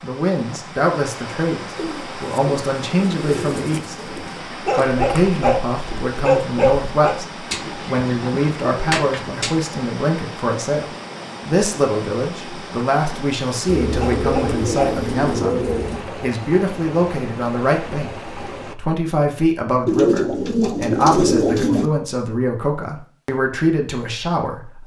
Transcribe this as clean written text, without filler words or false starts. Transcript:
The winds, doubtless the trades, were almost unchangeably from the east, but an occasional puff would come from the northwest, when we relieved our paddlers by hoisting a blanket for a sail. This little village, the last we shall see till we come within sight of the Amazon, is beautifully located on the right bank, 25 feet above the river, and opposite the confluence of the Rio Coca. We were treated to a shower